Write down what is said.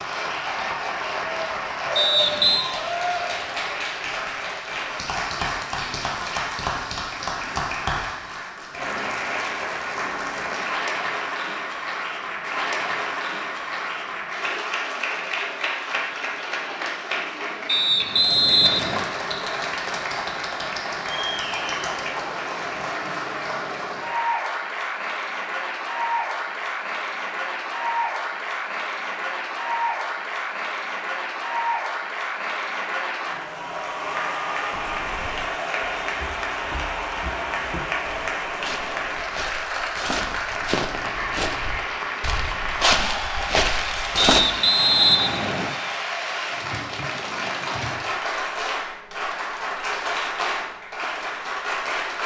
(no speech)